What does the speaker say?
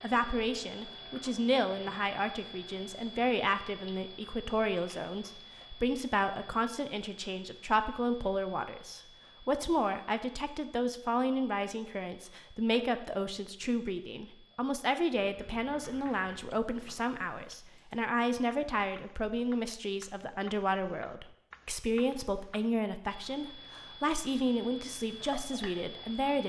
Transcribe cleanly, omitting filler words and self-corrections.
Evaporation, which is nil in the high Arctic regions and very active in the equatorial zones, brings about a constant interchange of tropical and polar waters. What's more, I've detected those falling and rising currents that make up the ocean's true breathing. Almost every day, the panels in the lounge were open for some hours, and our eyes never tired of probing the mysteries of the underwater world. Experience both anger and affection? Last evening it went to sleep just as we did, and there it